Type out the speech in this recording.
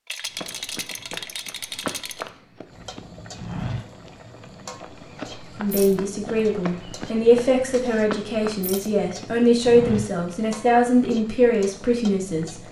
And being disagreeable, and the effects of her education as yet only showed themselves in 1,000 imperious prettinesses